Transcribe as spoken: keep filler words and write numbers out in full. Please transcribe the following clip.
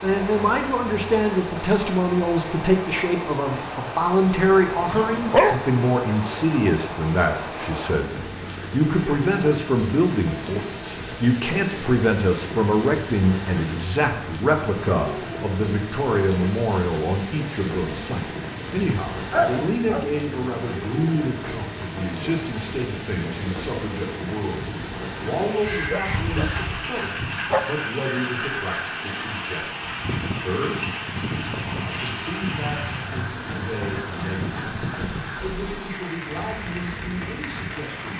Am I to understand that the testimonial is to take the shape of a, a voluntary offering? Something more insidious than that, she said. You could prevent us from building forts. You can't prevent us from erecting an exact replica of the Victoria Memorial on each of those sites. Anyhow, Lena gave a rather gloomy account of the existing state of things in the suffragette world. Waldo was not really sympathetic, but ready with the practical suggestion. Sir, I can see that this is a negative, but Missus will be glad to receive any suggestions